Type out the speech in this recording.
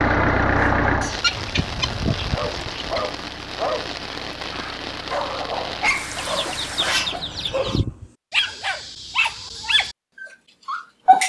(no speech)